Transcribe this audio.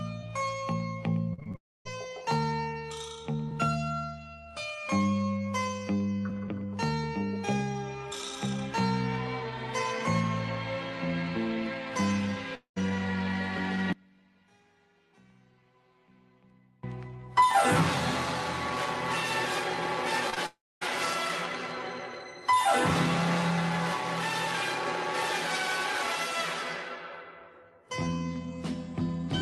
(no speech)